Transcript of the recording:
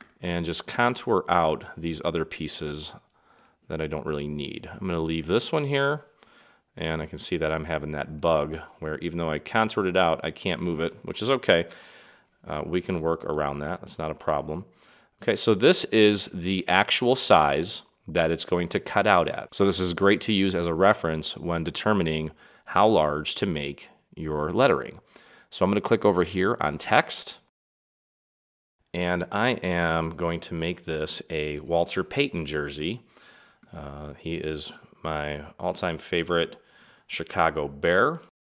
and just contour out these other pieces that I don't really need. I'm going to leave this one here, and I can see that I'm having that bug where even though I contoured it out, I can't move it, which is okay. We can work around that. That's not a problem. Okay, so this is the actual size that it's going to cut out at. So this is great to use as a reference when determining how large to make your lettering. So I'm going to click over here on text, and I am going to make this a Walter Payton jersey. He is my all-time favorite Chicago Bear.